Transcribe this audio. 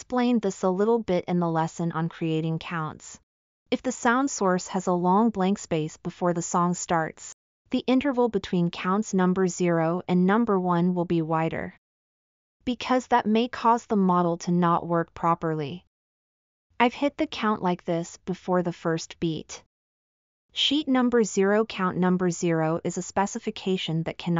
explained this a little bit in the lesson on creating counts. If the sound source has a long blank space before the song starts, the interval between counts number 0 and number 1 will be wider, because that may cause the model to not work properly. I've hit the count like this before the first beat. Sheet number 0. Count number 0 is a specification that cannot